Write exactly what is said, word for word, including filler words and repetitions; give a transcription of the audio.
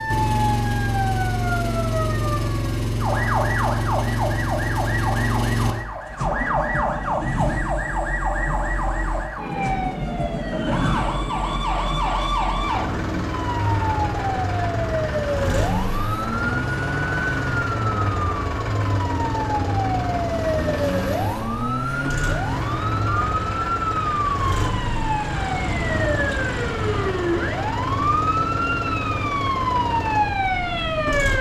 (no speech)